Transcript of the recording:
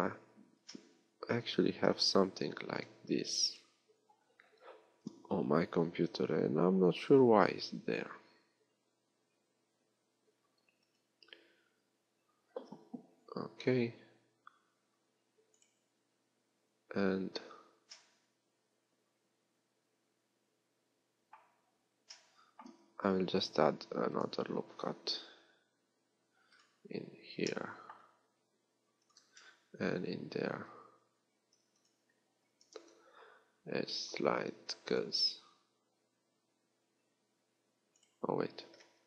actually have something like this on my computer, and I'm not sure why it's there. Okay, and I will just add another loop cut in here and in there. A slide, because oh wait,